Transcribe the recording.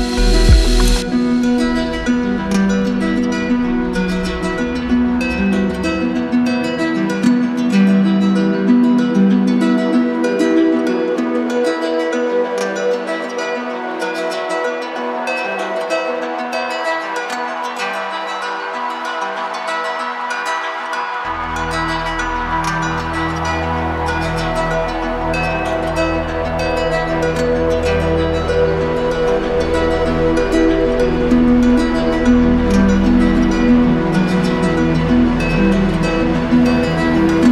(no speech)